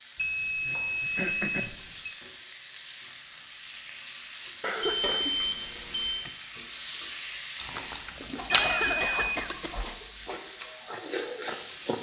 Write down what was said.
(no speech)